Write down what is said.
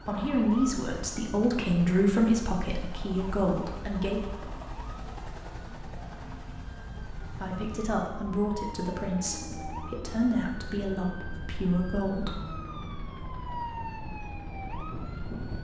On hearing these words, the old king drew from his pocket a key of gold and gave it. I picked it up and brought it to the prince. It turned out to be a lump of pure gold.